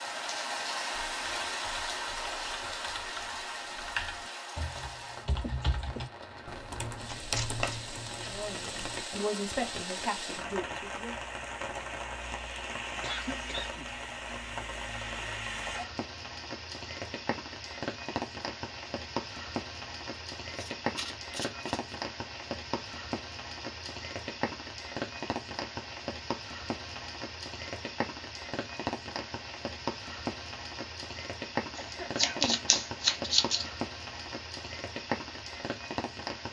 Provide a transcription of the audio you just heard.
I wasn't expecting the captain to do it.